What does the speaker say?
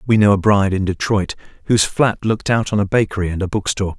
We know a bride in Detroit whose flat looked out on a bakery and a bookstore.